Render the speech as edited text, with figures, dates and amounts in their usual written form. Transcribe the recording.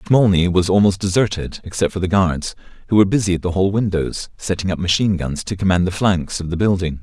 Smolny was almost deserted except for the guards, who were busy at the hall windows, setting up machine guns to command the flanks of the building.